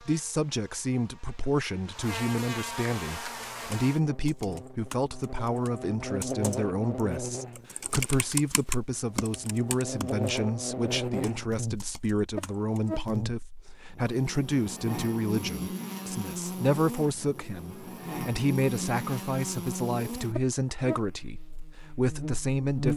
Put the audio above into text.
These subjects seemed proportioned to human understanding, and even the people who felt the power of interest in their own breasts could perceive the purpose of those numerous inventions which the interested spirit of the Roman pontiff had introduced into religion. Business never forsook him, and he made a sacrifice of his life to his integrity, with the same indifference